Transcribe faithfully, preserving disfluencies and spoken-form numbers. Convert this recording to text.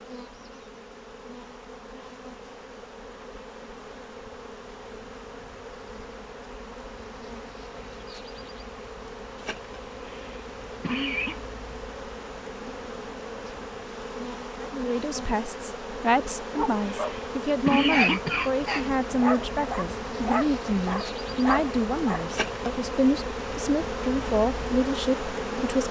Reduce pests, rats, and mice. If you had more money, or if you had some rich backers who believed in you, you might do wonders. Work was finished, the smith drew forth a little ship, which was